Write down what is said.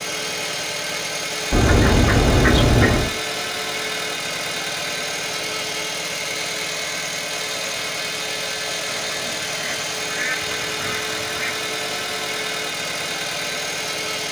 (no speech)